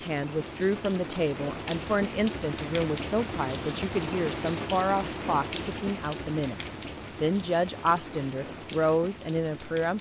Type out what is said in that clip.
hand withdrew from the table, and for an instant the room was so quiet that you could hear some far-off clock ticking out the minutes. Then Judge Ostrander rose and in a peremptory